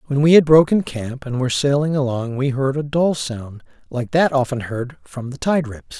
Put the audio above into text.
When we had broken camp and were sailing along, we heard a dull sound, like that often heard from the tide rips.